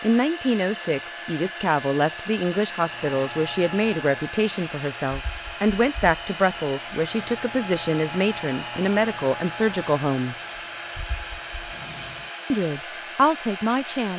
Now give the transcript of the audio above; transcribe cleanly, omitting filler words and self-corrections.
In 1906, Edith Cavell left the English hospitals where she had made a reputation for herself and went back to Brussels, where she took a position as matron in a medical and surgical home. I'll take my chance.